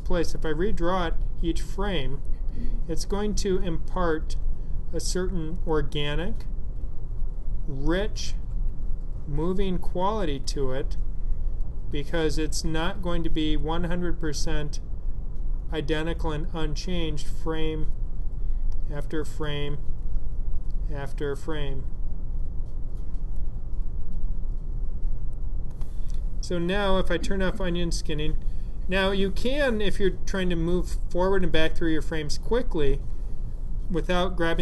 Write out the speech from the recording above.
place, if I redraw it each frame, it's going to impart a certain organic, rich, moving quality to it, because it's not going to be 100% identical and unchanged frame after frame after frame. So now if I turn off onion skinning, now you can, if you're trying to move forward and back through your frames quickly without grabbing